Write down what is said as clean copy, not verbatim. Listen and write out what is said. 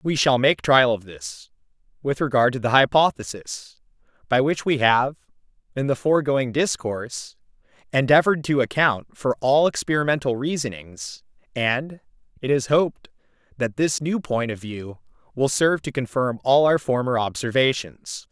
We shall make trial of this, with regard to the hypothesis, by which we have, in the foregoing discourse, endeavored to account for all experimental reasonings, and it is hoped that this new point of view will serve to confirm all our former observations.